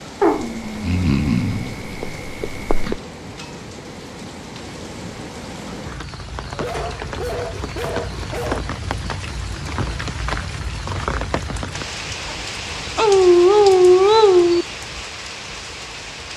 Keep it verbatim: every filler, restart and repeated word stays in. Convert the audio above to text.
(no speech)